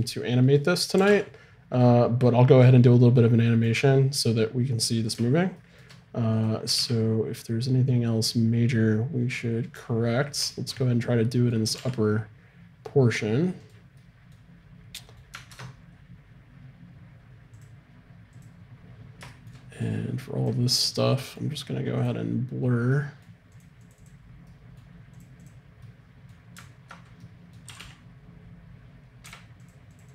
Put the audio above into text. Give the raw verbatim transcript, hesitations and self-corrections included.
to animate this tonight, uh, but I'll go ahead and do a little bit of an animation so that we can see this moving. Uh, so if there's anything else major we should correct, let's go ahead and try to do it in this upper portion. And for all this stuff, I'm just going to go ahead and blur.